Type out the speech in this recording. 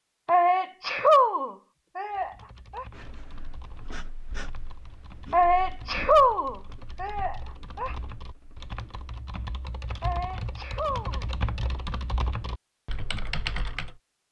Achoo! Achoo!